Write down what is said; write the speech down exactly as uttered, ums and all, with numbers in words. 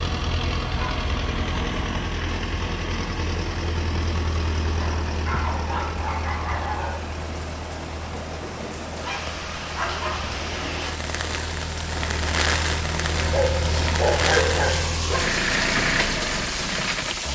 (no speech)